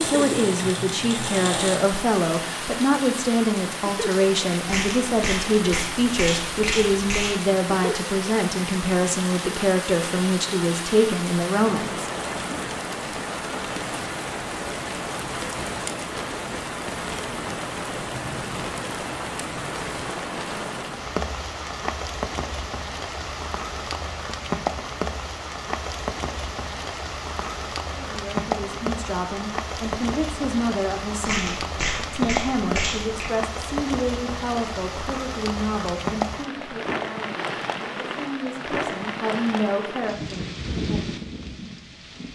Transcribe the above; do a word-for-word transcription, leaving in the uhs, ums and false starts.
So it is with the chief character, Othello, but notwithstanding its alteration and the disadvantageous features which it is made thereby to present in comparison with the character from which it was taken in the Romans. And convicts his mother of her sin. To make Hamlet is expressed singularly powerful, critically novel, and critically alive, the this person having no character.